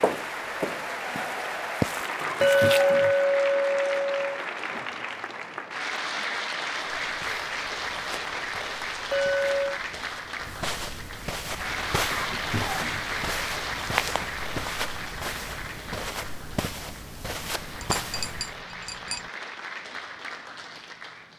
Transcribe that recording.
(no speech)